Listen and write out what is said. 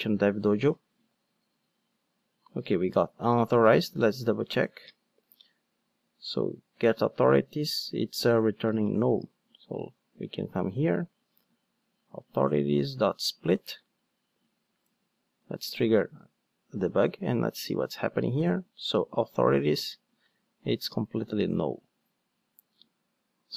Action Dive Dojo. Okay, we got unauthorized. Let's double check. So get authorities, it's returning no. So we can come here, authorities.split. Let's trigger the bug and let's see what's happening here. So authorities, it's completely no.